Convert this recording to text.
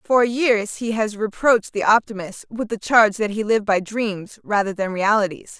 For years, he has reproached the optimist with the charge that he lived by dreams rather than realities.